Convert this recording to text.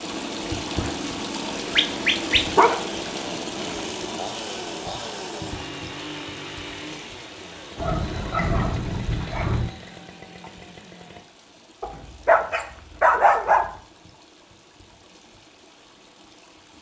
(no speech)